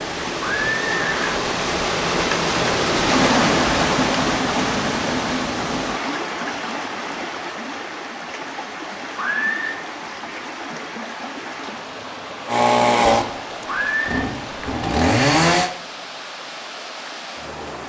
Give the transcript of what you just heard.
(no speech)